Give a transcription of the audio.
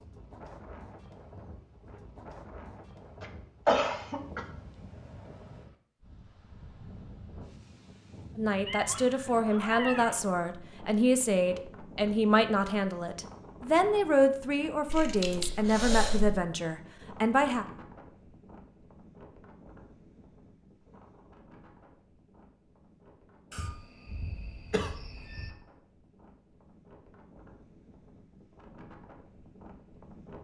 Knight that stood afore him handled that sword, and he essayed, and he might not handle it. Then they rode 3 or 4 days, and never met with adventure, and by hap